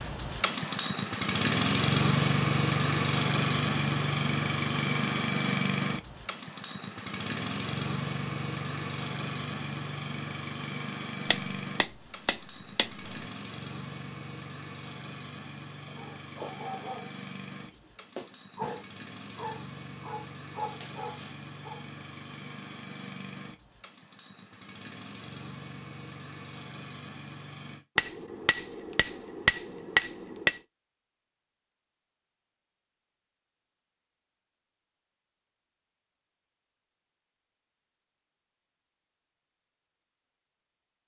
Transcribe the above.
(no speech)